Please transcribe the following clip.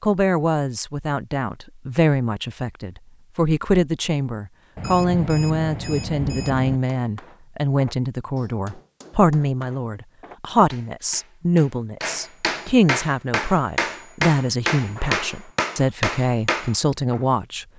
Colbert was, without doubt, very much affected, for he quitted the chamber, calling Bernouin to attend to the dying man, and went into the corridor. "Pardon me, my lord. Haughtiness, nobleness. Kings have no pride. That is a human passion," said Fouquet, consulting a watch.